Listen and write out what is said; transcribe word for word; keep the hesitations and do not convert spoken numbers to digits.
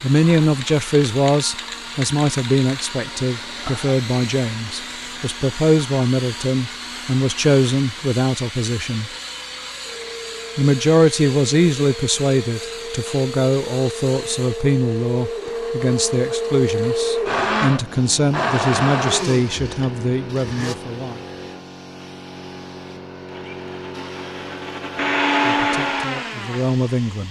The minion of Jeffreys was, as might have been expected, preferred by James, was proposed by Middleton, and was chosen without opposition. The majority was easily persuaded to forego all thoughts of a penal law against the exclusionists, and to consent that His Majesty should have the revenue for life. The Protector of the realm of England.